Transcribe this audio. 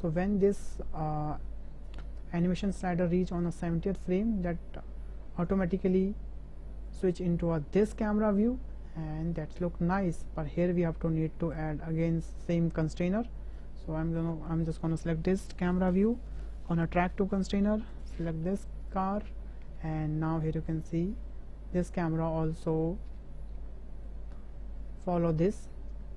So when this animation slider reach on a 70th frame, that automatically switch into this camera view, and that look nice. But here we have to need to add again same constrainer. So I'm just gonna select this camera view, gonna track to constrainer, select this car, and now here you can see this camera also follow this